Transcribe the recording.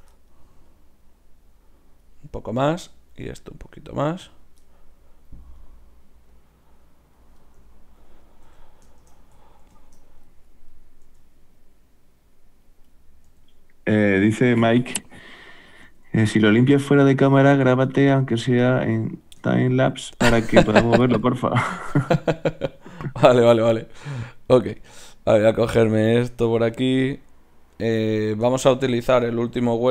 Un poco más y esto un poquito más. Dice Mike, si lo limpias fuera de cámara, grábate aunque sea en timelapse para que podamos verlo, porfa. Vale. Ok. Voy a cogerme esto por aquí. Vamos a utilizar el último web.